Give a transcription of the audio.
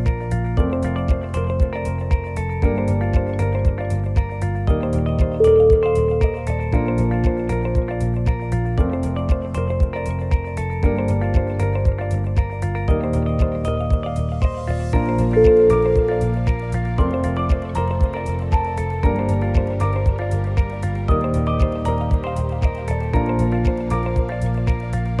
(no speech)